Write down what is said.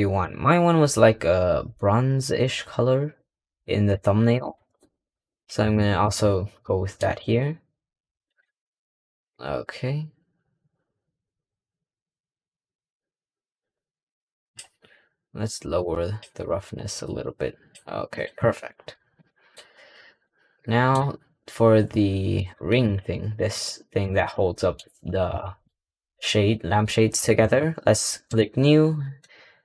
one. My one was like a bronze-ish color in the thumbnail, so I'm gonna also go with that here. Okay. Let's lower the roughness a little bit. Okay, perfect. Now for the ring thing, this thing that holds up the lampshades together, let's click new